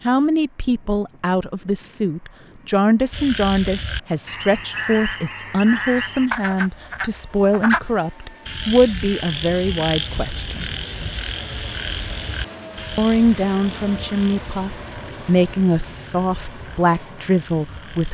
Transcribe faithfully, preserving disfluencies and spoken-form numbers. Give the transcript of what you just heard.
How many people out of the suit, Jaundice and Jaundice has stretched forth its unwholesome hand to spoil and corrupt, would be a very wide question. Pouring down from chimney pots, making a soft black drizzle with